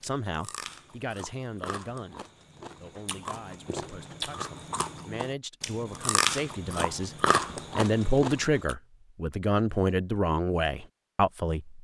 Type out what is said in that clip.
Somehow, he got his hand on a gun, though only guides were supposed to touch them, managed to overcome its safety devices, and then pulled the trigger with the gun pointed the wrong way. Doubtfully,